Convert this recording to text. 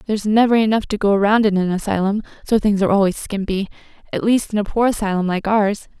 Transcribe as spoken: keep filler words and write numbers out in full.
There's never enough to go around in an asylum, so things are always skimpy. At least in a poor asylum like ours.